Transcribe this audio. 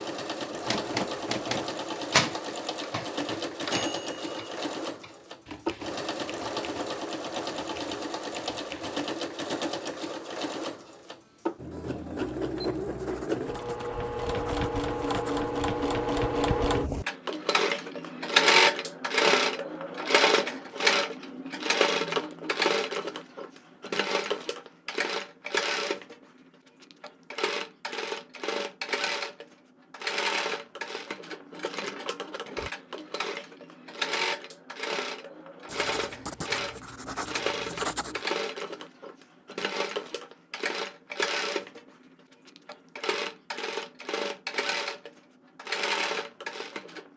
(no speech)